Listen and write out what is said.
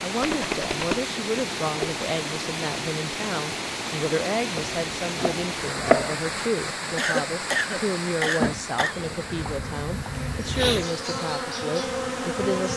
I wondered then whether she would have gone if Agnes had not been in town, and whether Agnes had some good influence over her too. Your father, to immure oneself in a cathedral town, it surely, Mr. Copperfield, if it is a